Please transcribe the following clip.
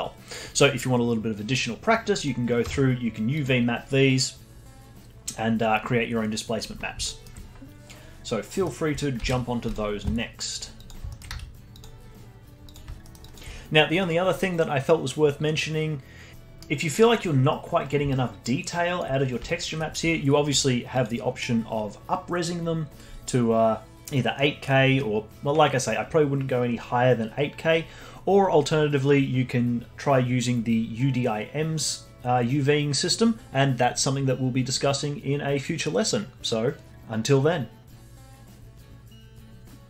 So if you want a little bit of additional practice, you can go through, you can UV map these and create your own displacement maps. So feel free to jump onto those next. Now, the only other thing that I felt was worth mentioning, if you feel like you're not quite getting enough detail out of your texture maps here, you obviously have the option of up-resing them to either 8K or, well, like I say, I probably wouldn't go any higher than 8K, or alternatively, you can try using the UDIM's UVing system, and that's something that we'll be discussing in a future lesson. So, until then.